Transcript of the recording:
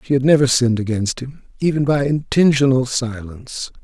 She had never sinned against him, even by intentional silence.